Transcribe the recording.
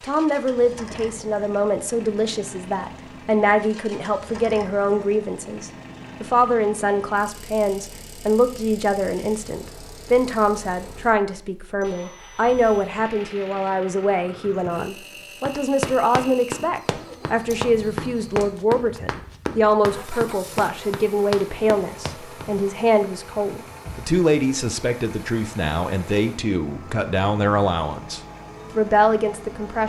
Tom never lived to taste another moment so delicious as that, and Maggie couldn't help forgetting her own grievances. The father and son clasped hands and looked at each other an instant. Then Tom said, trying to speak firmly, "I know what happened here while I was away," he went on. "What does Mr. Osmond expect, after she has refused Lord Warburton?" The almost purple flush had given way to paleness, and his hand was cold. The two ladies suspected the truth now, and they, too, cut down their allowance. Rebel against the compression